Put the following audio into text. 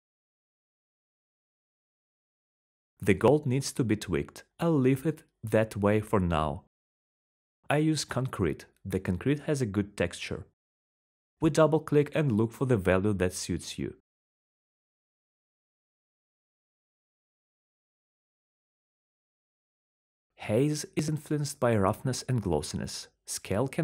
The gold needs to be tweaked. I'll leave it that way for now. I use concrete. The concrete has a good texture. We double-click and look for the value that suits you. Haze is influenced by roughness and glossiness. Scale can